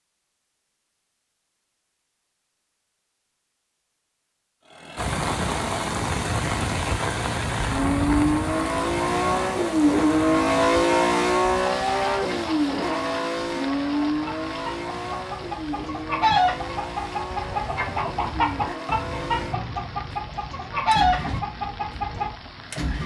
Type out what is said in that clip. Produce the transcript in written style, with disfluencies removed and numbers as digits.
(no speech)